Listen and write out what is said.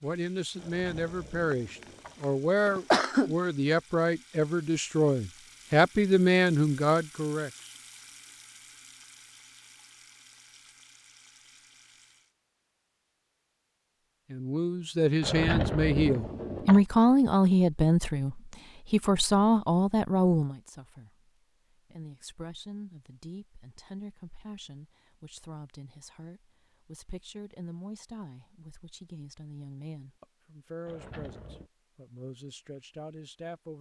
What innocent man ever perished? Or where were the upright ever destroyed? Happy the man whom God corrects. And wounds that his hands may heal. In recalling all he had been through, he foresaw all that Raoul might suffer, and the expression of the deep and tender compassion which throbbed in his heart was pictured in the moist eye with which he gazed on the young man. From Pharaoh's presence, but Moses stretched out his staff over